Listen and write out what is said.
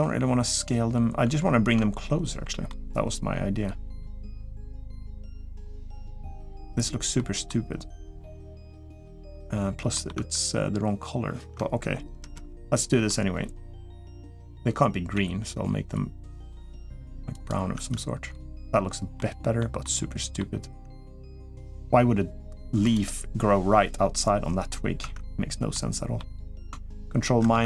I don't really want to scale them. I just want to bring them closer, actually. That was my idea. This looks super stupid. Plus it's the wrong color. But okay, let's do this anyway. They can't be green, so I'll make them like brown of some sort. That looks a bit better, but super stupid. Why would a leaf grow right outside on that twig? Makes no sense at all. Control